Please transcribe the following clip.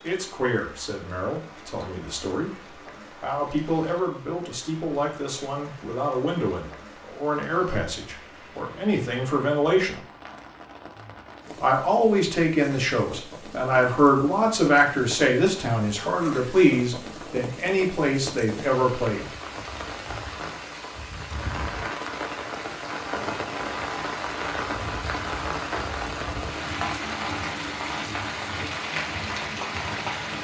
"It's queer," said Merrill, telling me the story. "How people ever built a steeple like this one without a window in it, or an air passage, or anything for ventilation." I always take in the shows, and I've heard lots of actors say this town is harder to please than any place they've ever played.